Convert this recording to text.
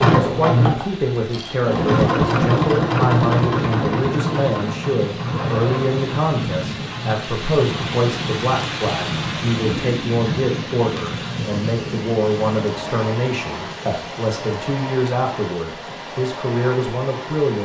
He was quite in keeping with his character that this gentle, high-minded, and religious man should, early in the contest, have proposed to hoist the black flag, "Neither take nor give quarter," and make the war one of extermination. Less than 2 years afterward, his career was one of brilliant